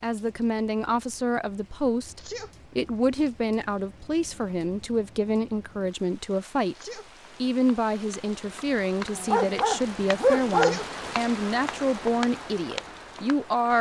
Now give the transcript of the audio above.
As the commanding officer of the post, it would have been out of place for him to have given encouragement to a fight, even by his interfering to see that it should be a fair one. And natural-born idiot. You are